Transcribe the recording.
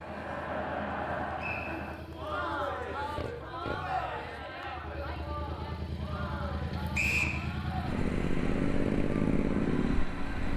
(no speech)